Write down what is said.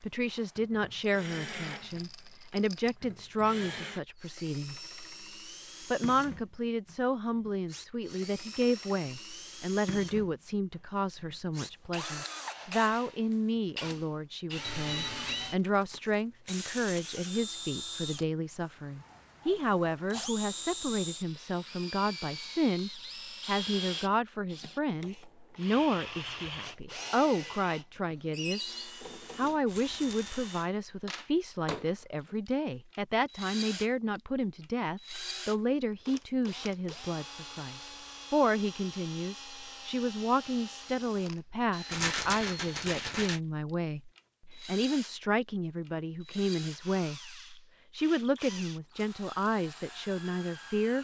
Patricius did not share her attraction, and objected strongly to such proceedings. But Monica pleaded so humbly and sweetly that he gave way, and let her do what seemed to cause her so much pleasure. "Thou in me, O Lord," she would pray, and draw strength and courage at his feet for the daily suffering. He, however, who has separated himself from God by sin, has neither God for his friend, nor is he happy. "Oh," cried Trigetius, "how I wish you would provide us with a feast like this every day." At that time they dared not put him to death, though later he too shed his blood for Christ. "For," he continues, "she was walking steadily in the path in which I was as yet feeling my way, and even striking everybody who came in his way. She would look at him with gentle eyes that showed neither fear